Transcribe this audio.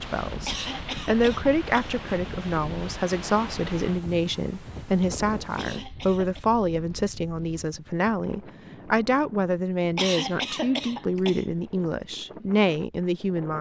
spells, and though critic after critic of novels has exhausted his indignation and his satire over the folly of insisting on these as a finale, I doubt whether the demand is not too deeply rooted in the English, nay, in the human mind.